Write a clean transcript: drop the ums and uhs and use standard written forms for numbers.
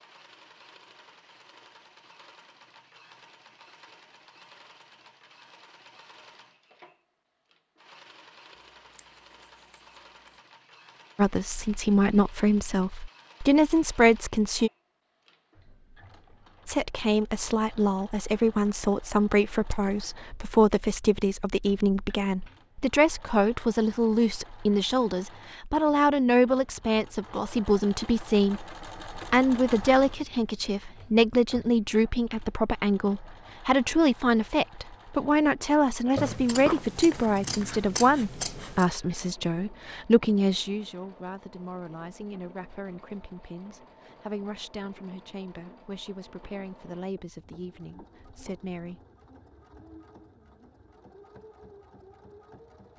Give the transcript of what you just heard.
Brothers, since he might not for himself. Dinners and spreads consumed. At sunset came a slight lull, as everyone sought some brief repose before the festivities of the evening began. The dress coat was a little loose in the shoulders, but allowed a noble expanse of glossy bosom to be seen, and with a delicate handkerchief negligently drooping at the proper angle, had a truly fine effect. "But why not tell us and let us be ready for 2 brides instead of 1? Asked Mrs. Joe, looking as usual rather demoralizing in her wrapper and crimping pins, having rushed down from her chamber, where she was preparing for the labours of the evening. Said Mary,